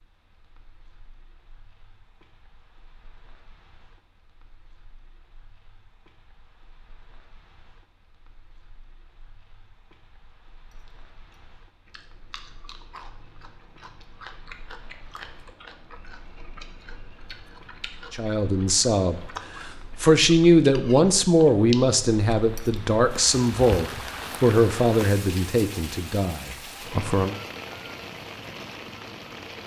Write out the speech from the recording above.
Child and sob, for she knew that once more we must inhabit the darksome vault where her father had been taken to die. Affirm.